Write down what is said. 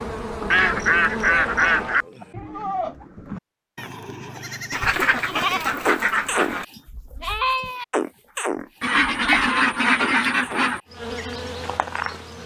(no speech)